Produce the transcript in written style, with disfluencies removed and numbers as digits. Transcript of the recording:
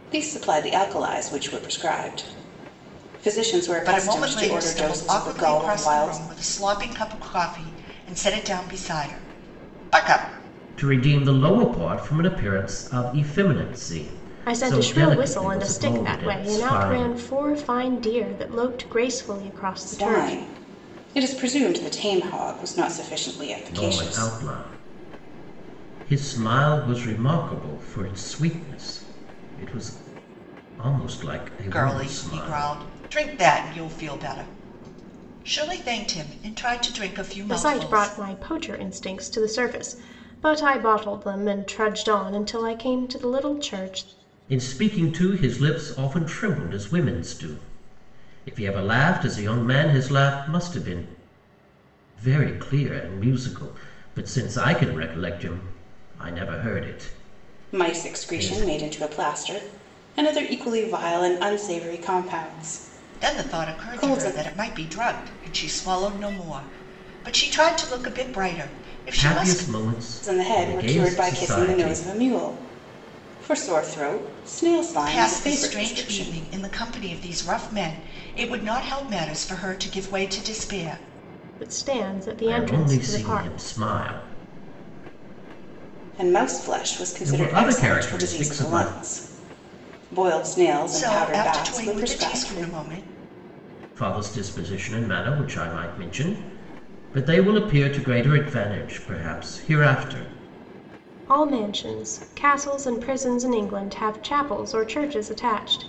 These supplied the alkalis which were prescribed. Physicians were accustomed to order doses of the gall and wild with a slopping cup of coffee and set it down beside her. Buttercup! To redeem the lower part from an appearance of effeminacy. I sent a shrill whistle and a stick that way, and out ran 4 fine deer that loped gracefully across the turf. It is presumed the tame hog was not sufficiently efficacious. His smile was remarkable for its sweetness. It was almost like a girly smile. He growled. Drink that and you'll feel better. Shirley thanked him and tried to drink a few mouthfuls. The sight brought my poacher instincts to the surface, but I bottled them and trudged on until I came to the little church. In speaking too, his lips often trembled as women's do. If he ever laughed as a young man, his laugh must have been very clear and musical, but since I can recollect him, I never heard it. Mice excretion made into a plaster, and other equally vile and unsavory compounds. Then the thought occurred to her that it might be drugged, and she swallowed no more. But she tried to look a bit brighter. If she must, moments in the head were cured by kissing the nose of a mule. For sore throat, snail slime was a favorite strange evening in the company of these rough men. It would not help matters for her to give way to despair. It stands at the entrance to the park. Him smile. And mouse flesh was considered excellent for disease of the lungs. Boiled snails and powdered bats were prescribed for a moment. Father's disposition and manner, which I might mention, but they will appear to greater advantage, perhaps, hereafter. All mansions, castles, and prisons in England have chapels or churches attached.